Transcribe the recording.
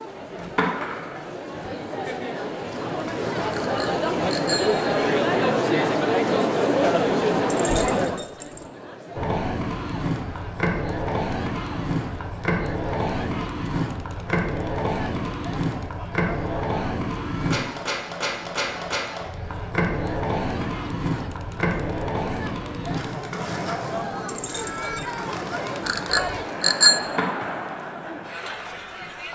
(no speech)